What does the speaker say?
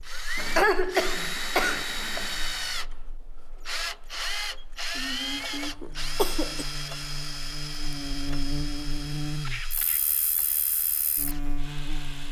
(no speech)